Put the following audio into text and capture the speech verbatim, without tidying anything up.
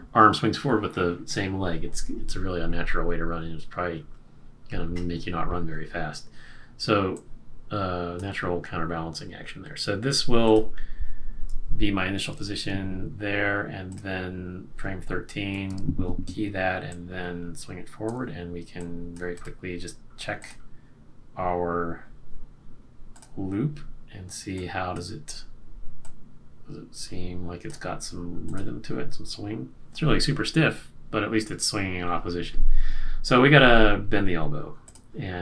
arm swings forward with the same leg, it's it's a really unnatural way to run, and it's probably going to make you not run very fast. So uh, natural counterbalancing action there. So this will be my initial position there, and then frame thirteen, we'll key that and then swing it forward, and we can very quickly just check our loop and see how does it does it seem like it's got some rhythm to it, some swing. It's really super stiff, but at least it's swinging in opposition. So we gotta bend the elbow, and